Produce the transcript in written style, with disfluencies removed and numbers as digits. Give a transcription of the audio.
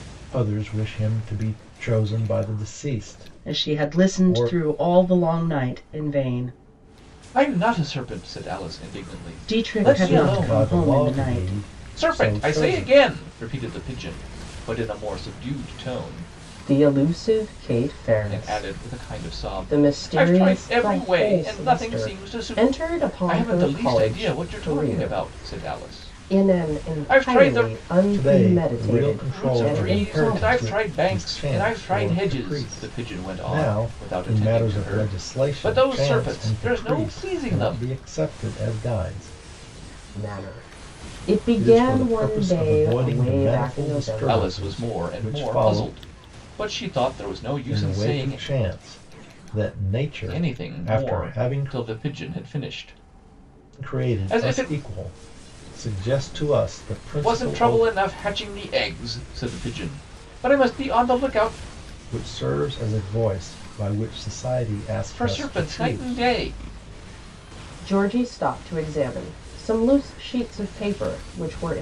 Others wish him to be chosen by the deceased. As she had listened through all the long night in vain. I am not a serpent, said Alice indignantly. Dietrich had not come home in the night. Serpent, I say again, repeated the pigeon, but in a more subdued tone. The elusive Kate Ferris, and added with a kind of sob, the mysterious, I've tried every way, and nothing seems to suit. Entered upon I haven't the least idea what you're talking about, said Alice. In an entirely unpremeditated and I've tried banks, and I've tried hedges, the pigeon went on, now, without attending to her. But those serpents, there's no pleasing them. Be accepted as guides. Manner. It began one day way back in November. Alice was more and more puzzled, but she thought there was no use in saying that nature, anything after having till the pigeon had finished, created as us equal. Suggests to us the principle wasn't trouble enough hatching the eggs, said the pigeon, but I must be on the lookout, which serves as a voice by which society asks for us serpents night and day. Georgie stopped to examine some loose sheets of paper which were